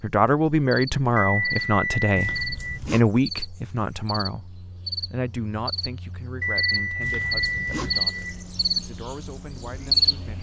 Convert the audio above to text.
Her daughter will be married tomorrow, if not today. In a week, if not tomorrow. And I do not think you can regret the intended husband of your daughter. If the door was opened wide enough to admit her,